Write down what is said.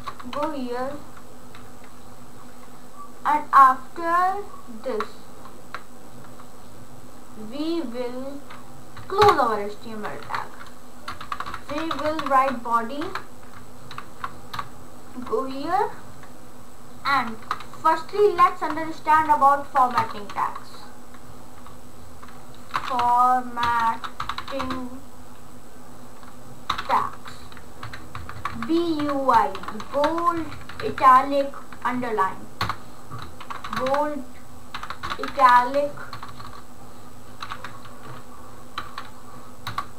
go here, and after this we will close our HTML tag. We will write body, go here, and firstly let's understand about formatting tags. Formatting tags, BUI, bold, italic, underline, bold, italic,